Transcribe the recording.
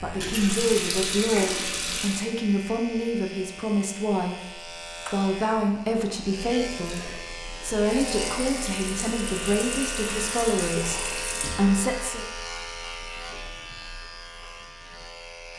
But the king's order was law, and taking a fond leave of his promised wife, while vowing ever to be faithful, Sir Eliduc called to him 10 of the bravest of his followers, and set